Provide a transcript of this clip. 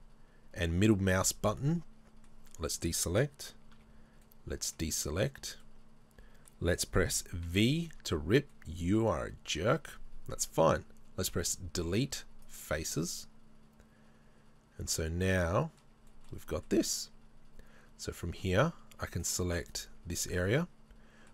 and middle mouse button. Let's deselect. Let's deselect. Let's press V to rip. You are a jerk. That's fine. Let's press delete faces. And so now we've got this. So from here, I can select this area.